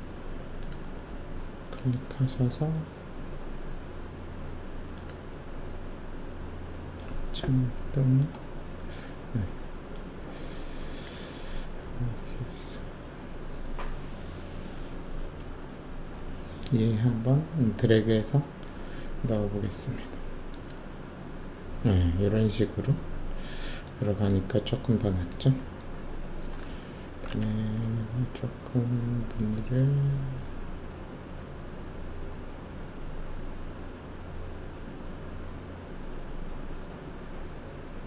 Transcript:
클릭하셔서 첨단 네. 예, 한번 드래그해서 넣어 보겠습니다. 네, 이런 식으로 들어가니까 조금 더 낫죠? 네, 조금 분위를